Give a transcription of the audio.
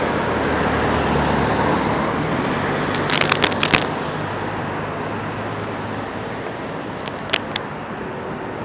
(no speech)